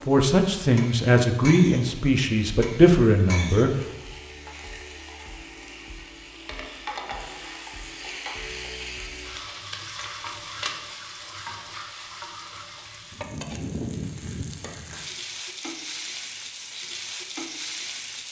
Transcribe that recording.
For such things as agree in species but differ in number,